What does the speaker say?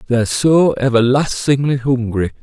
They're so everlastingly hungry.